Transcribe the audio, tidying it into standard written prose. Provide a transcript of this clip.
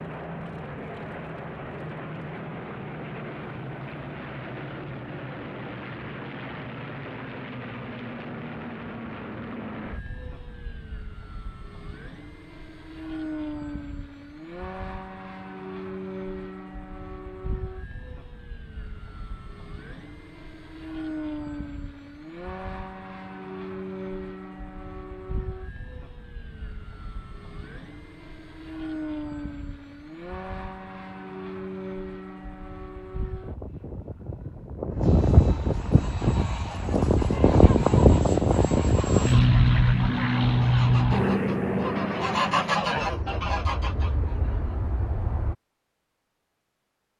(no speech)